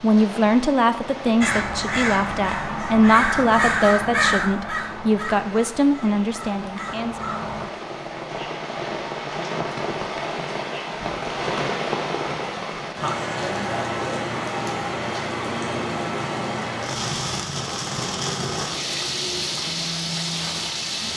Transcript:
When you've learned to laugh at the things that should be laughed at, and not to laugh at those that shouldn't, you've got wisdom and understanding.